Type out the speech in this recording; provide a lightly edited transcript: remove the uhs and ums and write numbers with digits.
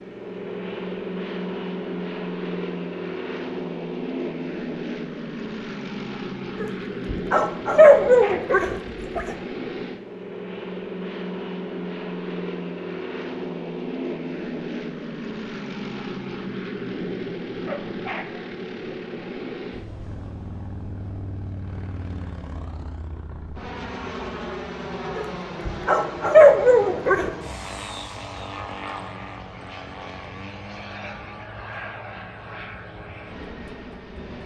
(no speech)